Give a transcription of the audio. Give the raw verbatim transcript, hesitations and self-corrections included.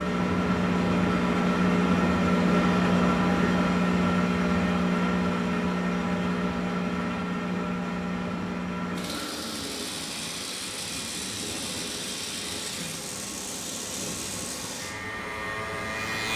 (no speech)